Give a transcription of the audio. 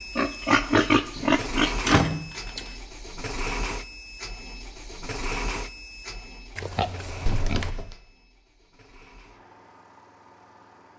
(no speech)